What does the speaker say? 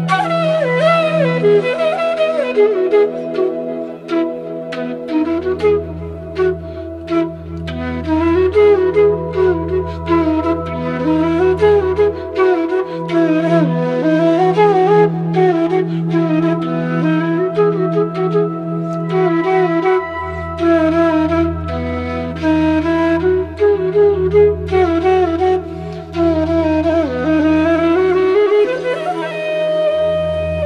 (no speech)